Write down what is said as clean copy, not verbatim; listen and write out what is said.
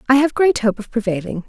I have great hope of prevailing.